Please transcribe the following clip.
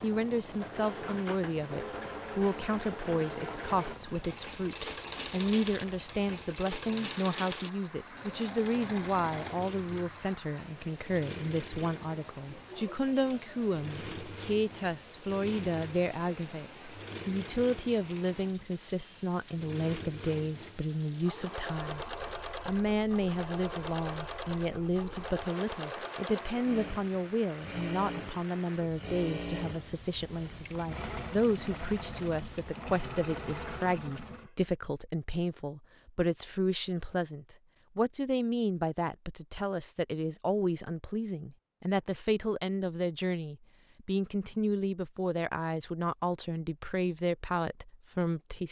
he renders himself unworthy of it, who will counterpoise its costs with its fruit, and neither understands the blessing nor how to use it, which is the reason why all the rules centre and concur in this one article: Jucundum quum quietas florida ver ageret. The utility of living consists not in the length of days, but in the use of time. A man may have lived long, and yet lived but a little. It depends upon your will, and not upon the number of days, to have a sufficient length of life. Those who preach to us that the quest of it is craggy, difficult, and painful, but its fruition pleasant, what do they mean by that but to tell us that it is always unpleasing, and that the fatal end of their journey, being continually before their eyes, would not alter and deprave their palate from tasting